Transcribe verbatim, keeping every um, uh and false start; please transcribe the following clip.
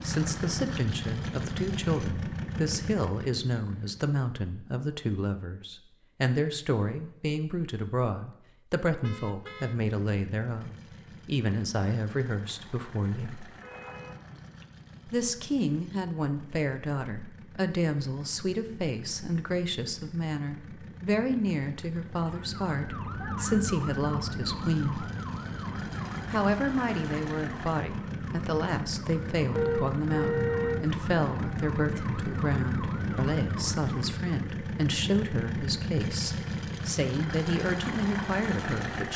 Since this adventure of the two children, this hill is known as the Mountain of the Two Lovers, and their story being bruited abroad, the Breton folk have made a lay thereof, even as I have rehearsed before you. This king had one fair daughter, a damsel sweet of face and gracious of manner, very near to her father's heart, since he had lost his queen. However mighty they were at body, at the last they failed upon the mountain, and fell at their burthen to the ground. Harlay sought his friend, and showed her his case, saying that he urgently required of her that